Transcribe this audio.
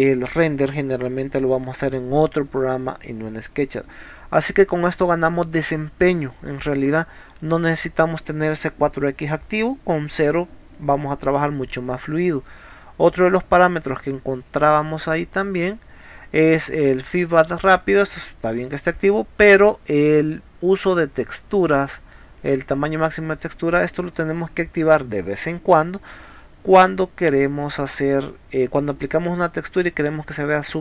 El render generalmente lo vamos a hacer en otro programa y no en SketchUp. Así que con esto ganamos desempeño. En realidad no necesitamos tener ese 4X activo. Con 0 vamos a trabajar mucho más fluido. Otro de los parámetros que encontrábamos ahí también es el feedback rápido. Esto está bien que esté activo, pero el uso de texturas, el tamaño máximo de textura, esto lo tenemos que activar de vez en cuando queremos hacer, cuando aplicamos una textura y queremos que se vea